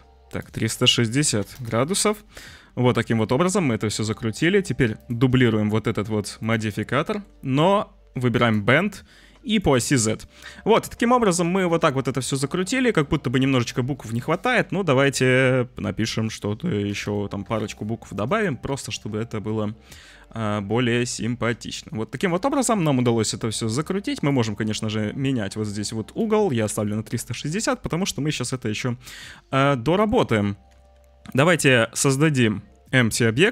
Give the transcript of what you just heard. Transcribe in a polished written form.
Так, 360 градусов. Вот таким вот образом мы это все закрутили. Теперь дублируем вот этот вот модификатор, но выбираем Bend и по оси Z. Вот, таким образом мы вот так вот это все закрутили, как будто бы немножечко букв не хватает. Ну, давайте напишем что-то еще, там парочку букв добавим, просто чтобы это было более симпатично. Вот таким вот образом нам удалось это все закрутить. Мы можем, конечно же, менять вот здесь вот угол. Я ставлю на 360, потому что мы сейчас это еще доработаем. Давайте создадим empty объект.